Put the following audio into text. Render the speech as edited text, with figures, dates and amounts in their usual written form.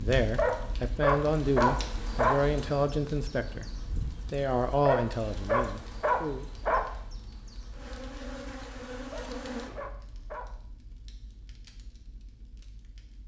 There, I found on duty a very intelligent inspector. They are all intelligent men, who,